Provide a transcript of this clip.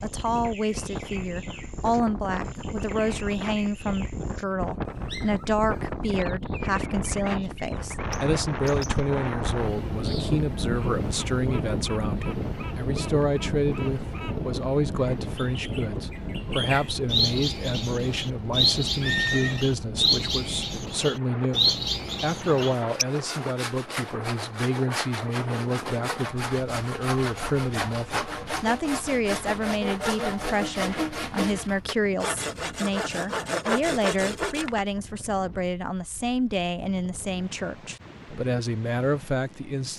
a tall, wasted figure, all in black, with a rosary hanging from the girdle, and a dark beard half concealing the face. Edison, barely 21 years old, was a keen observer of the stirring events around him. Every store I traded with was always glad to furnish goods, perhaps in amazed admiration of my system of doing business, which was certainly new. After a while, Edison got a bookkeeper whose vagrancies made him look back with regret on the earlier primitive method. Nothing serious ever made a deep impression on his mercurial nature. A year later, 3 weddings were celebrated on the same day and in the same church. But as a matter of fact, the